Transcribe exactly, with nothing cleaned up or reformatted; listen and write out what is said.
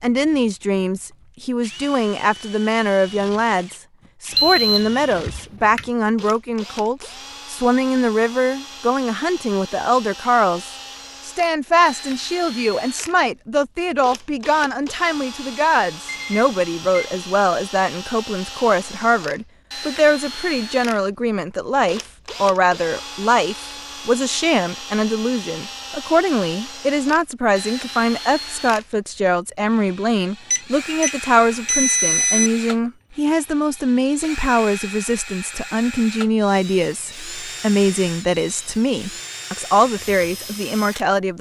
And in these dreams, he was doing after the manner of young lads, sporting in the meadows, backing unbroken colts, swimming in the river, going a-hunting with the elder carles. Stand fast and shield you, and smite, though Theodulf be gone untimely to the gods. Nobody wrote as well as that in Copeland's chorus at Harvard, but there was a pretty general agreement that life, or rather, life, was a sham and a delusion. Accordingly, it is not surprising to find F. Scott Fitzgerald's Amory Blaine looking at the towers of Princeton and musing, "He has the most amazing powers of resistance to uncongenial ideas." Amazing, that is, to me. All the theories of the immortality of